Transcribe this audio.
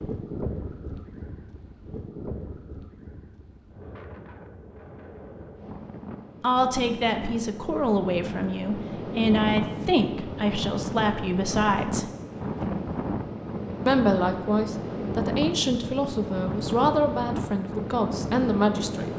I'll take that piece of coral away from you, and I think I shall slap you besides. Remember likewise that the ancient philosopher was rather a bad friend of the gods and the magistrate.